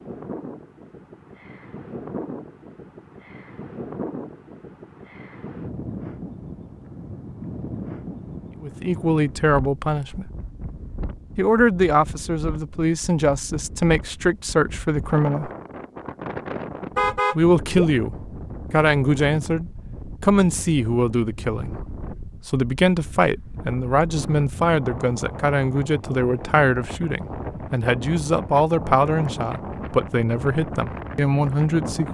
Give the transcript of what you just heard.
With equally terrible punishment. He ordered the officers of the police and justice to make strict search for the criminal. "We will kill you," Karanguja answered. "Come and see who will do the killing." So they began to fight, and the Raja's men fired their guns at Karanguja till they were tired of shooting, and had used up all their powder and shot, but they never hit them. In 100